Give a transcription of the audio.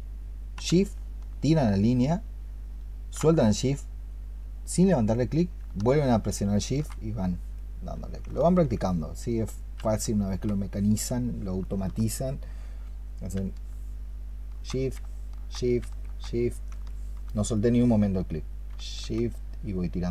Shift, tiran la línea, sueltan el Shift, sin levantarle clic, vuelven a presionar Shift y van dándole. Lo van practicando, ¿sí? Es fácil una vez que lo mecanizan, lo automatizan. Hacen Shift, Shift, Shift. No solté ni un momento el clic. Shift y voy tirando.